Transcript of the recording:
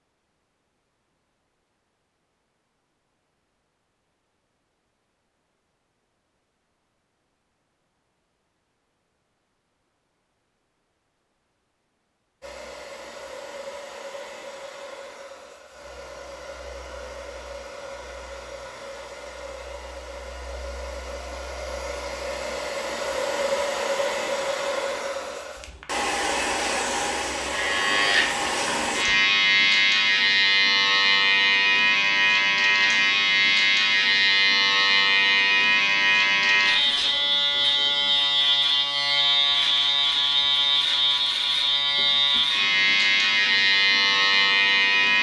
(no speech)